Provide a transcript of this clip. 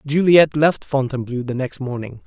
Juliet left Fontainebleau the next morning.